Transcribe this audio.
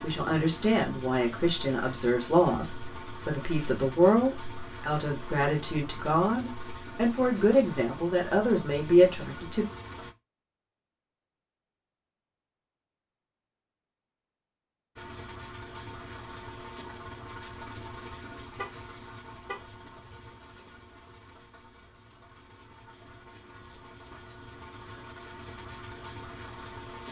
we shall understand why a Christian observes laws, for the peace of the world, out of gratitude to God, and for a good example that others may be attracted to